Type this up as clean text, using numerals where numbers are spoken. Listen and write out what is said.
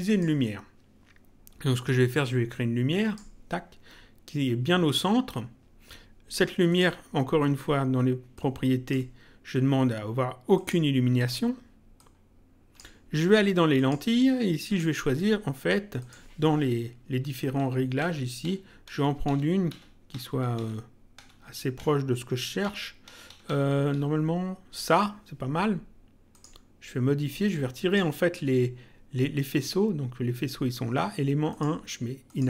une lumière. Donc ce que je vais faire, je vais créer une lumière, tac, qui est bien au centre. Cette lumière, encore une fois, dans les propriétés, je demande à avoir aucune illumination. Je vais aller dans les lentilles, et ici je vais choisir, en fait, dans les différents réglages, ici, je vais en prendre une qui soit assez proche de ce que je cherche. Normalement, ça, c'est pas mal. Je vais modifier, je vais retirer en fait les faisceaux. Donc les faisceaux, ils sont là. Élément 1, je mets in